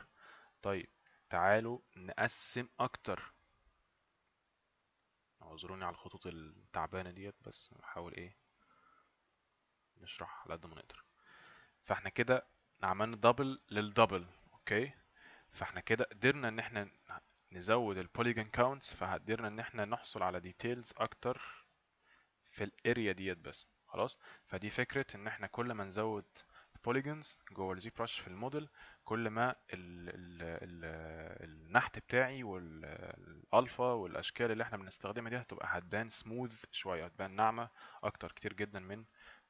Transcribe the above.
طيب تعالوا نقسم اكتر. اعذروني على الخطوط التعبانه ديت، بس نحاول ايه نشرح على قد ما نقدر. فاحنا كده عملنا دبل للدبل، اوكي. فاحنا كده قدرنا ان احنا نزود البوليجون كاونتس، فقدرنا ان احنا نحصل على ديتيلز اكتر في الاريا ديت بس. خلاص، فدي فكره ان احنا كل ما نزود بوليجونز جوه الزي براش في الموديل، كل ما النحت بتاعي والالفا والاشكال اللي احنا بنستخدمها دي هتبقى هتبان سموث شويه، هتبان ناعمه اكتر كتير جدا من